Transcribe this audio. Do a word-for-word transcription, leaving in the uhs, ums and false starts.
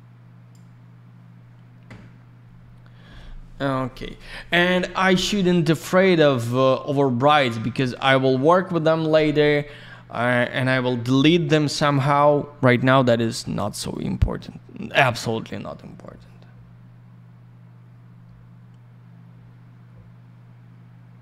Okay, and I shouldn't afraid of uh, overbrides because I will work with them later uh, and I will delete them somehow. Right now that is not so important, absolutely not important.